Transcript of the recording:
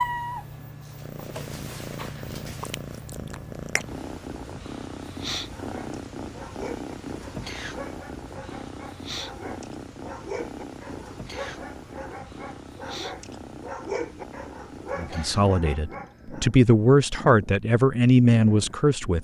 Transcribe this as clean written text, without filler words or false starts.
Consolidated to be the worst heart that ever any man was cursed with